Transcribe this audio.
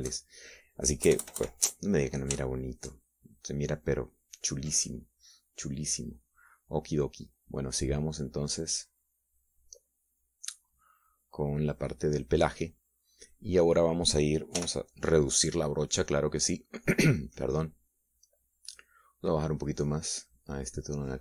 Así que, pues, no me diga que no mira bonito. Se mira pero chulísimo, chulísimo. Okidoki. Bueno, sigamos entonces con la parte del pelaje. Y ahora vamos a reducir la brocha, claro que sí. Perdón. Voy a bajar un poquito más a este tono de